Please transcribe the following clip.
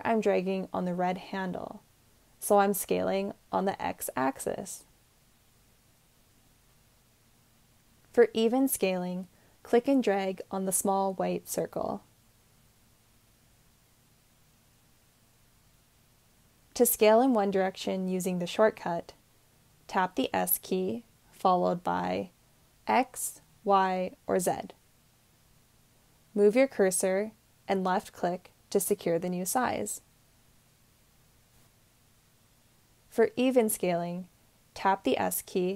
I'm dragging on the red handle, so I'm scaling on the x-axis. For even scaling, click and drag on the small white circle. To scale in one direction using the shortcut, tap the S key followed by X, Y, or Z. Move your cursor and left-click to secure the new size. For even scaling, tap the S key